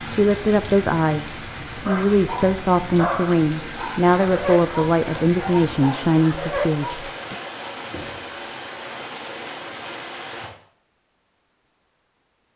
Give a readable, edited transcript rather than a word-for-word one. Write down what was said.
She lifted up those eyes, released so soft and serene. Now they were full of the light of indignation shining through tears.